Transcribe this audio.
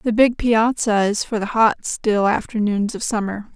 The big piazza is for the hot, still afternoons of summer.